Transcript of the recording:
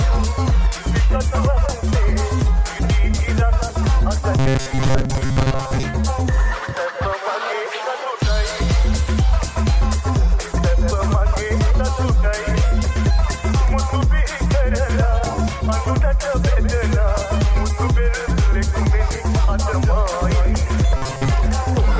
(no speech)